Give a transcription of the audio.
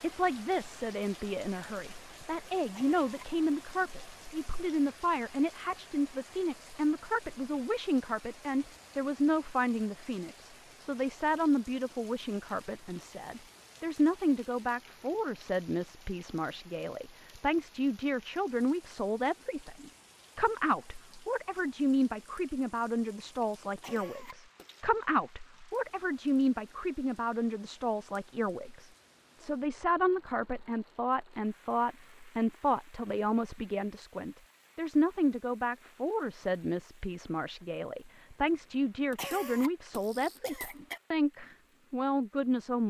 It's like this, said Anthea in a hurry. That egg, you know, that came in the carpet. We put it in the fire, and it hatched into the phoenix, and the carpet was a wishing carpet, and there was no finding the phoenix. So they sat on the beautiful wishing carpet and said, There's nothing to go back for, said Miss Peasemarsh gaily. Thanks to you dear children, we've sold everything. Come out! Whatever do you mean by creeping about under the stalls like earwigs? Come out! Whatever do you mean by creeping about under the stalls like earwigs? So they sat on the carpet and thought and thought and thought till they almost began to squint. There's nothing to go back for, said Miss Peasemarsh gaily. Thanks to you dear children, we've sold everything. Think, well, goodness oh